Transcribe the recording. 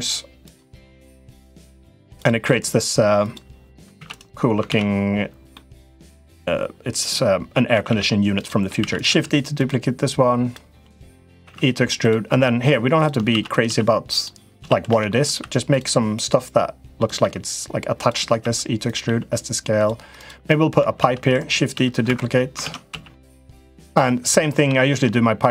And it creates this cool looking, it's an air conditioning unit from the future. Shift E to duplicate this one, E to extrude, and then here we don't have to be crazy about like what it is. Just make some stuff that looks like it's like attached like this. E to extrude, S to scale. Maybe we'll put a pipe here, Shift E to duplicate. And same thing, I usually do my pipe